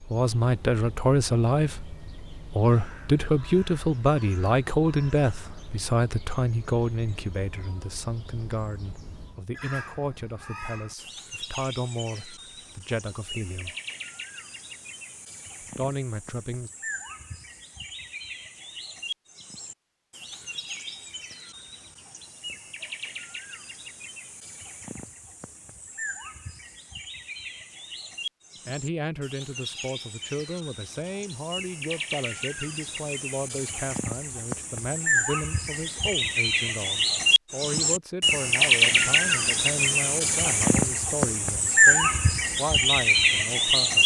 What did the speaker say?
Was my Directoris alive? Or did her beautiful body lie cold in death beside the tiny golden incubator in the sunken garden of the inner courtyard of the palace of Tardor Mor, the Jeddak of Helium? Donning my trappings, and he entered into the sports of the children with the same hearty good fellowship he displayed toward those pastimes in which the men and women of his own age indulged. Or he would sit for an hour at a time entertaining my old grandmother with stories of a strange, wild life in no person.